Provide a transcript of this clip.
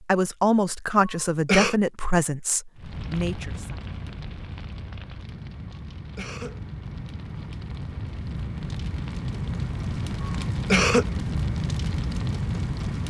I was almost conscious of a definite presence. Nature.